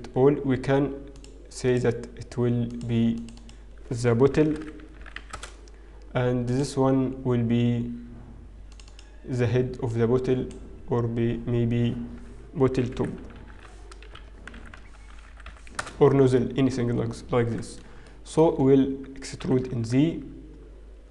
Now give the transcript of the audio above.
all, we can say that it will be the bottle, and this one will be the head of the bottle, or maybe bottle top or nozzle, anything like this. So we'll extrude in Z,